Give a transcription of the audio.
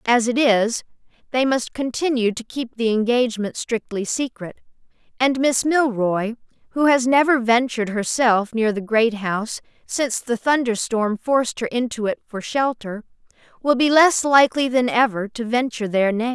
As it is, they must continue to keep the engagement strictly secret, and Miss Milroy, who has never ventured herself near the great house since the thunderstorm forced her into it for shelter, will be less likely than ever to venture there now.